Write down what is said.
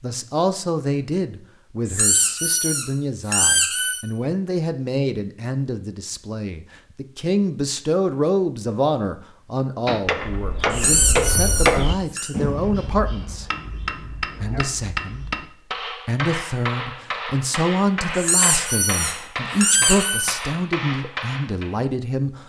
Thus also they did with her sister Dunyazai. And when they had made an end of the display, the king bestowed robes of honor on all who were present and sent the brides to their own apartments. And a second, and a third, and so on to the last of them. And each book astounded and delighted him